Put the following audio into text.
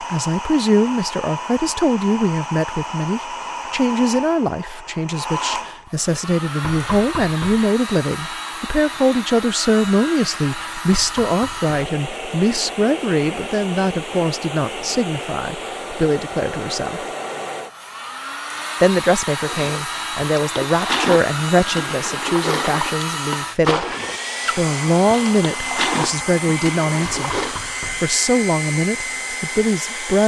As I presume Mr. Arkwright has told you, we have met with many changes in our life, changes which necessitated a new home and a new mode of living. The pair called each other ceremoniously Mr. Arkwright and Miss Gregory, but then that, of course, did not signify, Billy declared to herself. Then the dressmaker came, and there was the rapture and wretchedness of choosing fashions and being fitted. For a long minute, Mrs. Gregory did not answer. For so long a minute that Billy's brow